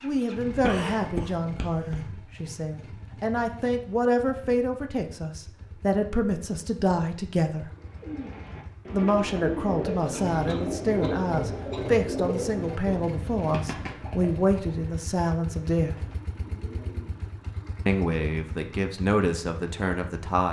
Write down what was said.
"We have been very happy, John Carter," she said, "and I think whatever fate overtakes us, that it permits us to die together." The Martian had crawled to my side, and with staring eyes fixed on the single panel before us, we waited in the silence of death. Wave that gives notice of the turn of the tide.